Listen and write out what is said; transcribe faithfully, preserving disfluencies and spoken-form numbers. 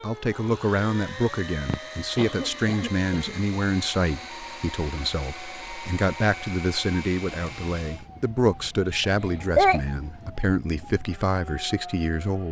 "I'll take a look around that brook again and see if that strange man is anywhere in sight," he told himself, and got back to the vicinity without delay. The brook stood a shabbily dressed man, apparently fifty-five or sixty years old.